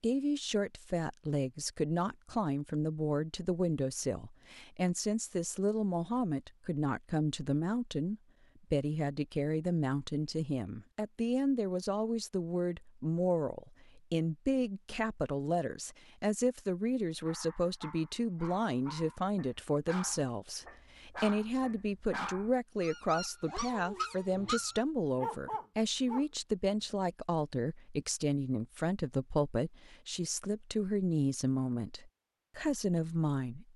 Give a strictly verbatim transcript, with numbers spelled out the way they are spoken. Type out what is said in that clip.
Davy's short, fat legs could not climb from the board to the window-sill, and since this little Mohammed could not come to the mountain, Betty had to carry the mountain to him. At the end there was always the word moral in big capital letters, as if the readers were supposed to be too blind to find it for themselves, and it had to be put directly across the path for them to stumble over. As she reached the bench-like altar extending in front of the pulpit, she slipped to her knees a moment. "Cousin of mine,